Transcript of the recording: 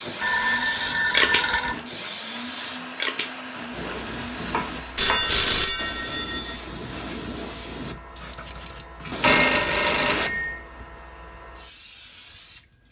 (no speech)